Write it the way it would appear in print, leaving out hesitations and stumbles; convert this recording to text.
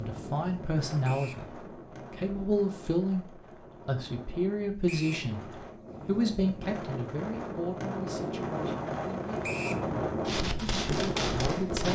but a fine personality, capable of filling a superior position, who was being kept in a very ordinary situation by the rich. Could the truth hold itself